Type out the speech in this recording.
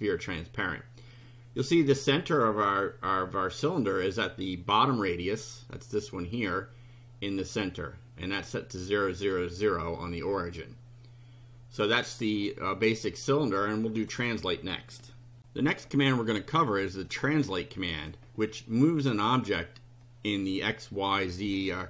if you're transparent. You'll see the center of our cylinder is at the bottom radius, that's this one here, in the center, and that's set to 0, 0, 0 on the origin. So that's the basic cylinder, and we'll do translate next. The next command we're going to cover is the translate command, which moves an object in the X, Y, Z